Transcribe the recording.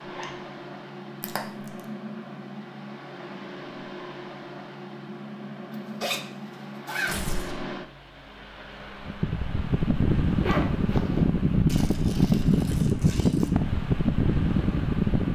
(no speech)